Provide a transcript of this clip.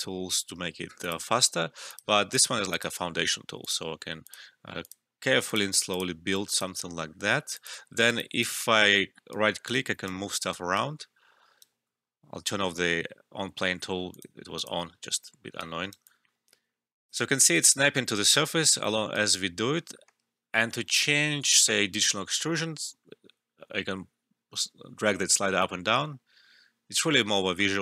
tools to make it faster, but this one is like a foundation tool, so I can carefully and slowly build something like that. Then if I right click, I can move stuff around. I'll turn off the on plane tool. It was on, just a bit annoying. So you can see it's snapping to the surface along as we do it. And to change, say, additional extrusions, I can drag that slider up and down. It's really more of a visual